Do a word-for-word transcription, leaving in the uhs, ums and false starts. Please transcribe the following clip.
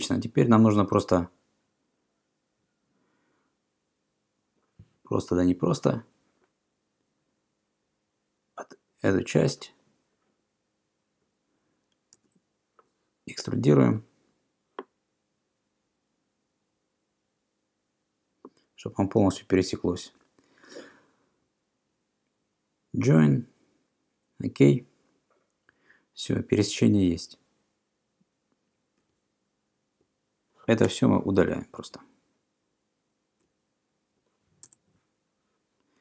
Теперь нам нужно просто, просто да не просто, эту часть экструдируем, чтобы он полностью пересеклось. Join. Окей. Все, пересечение есть. Это все мы удаляем просто.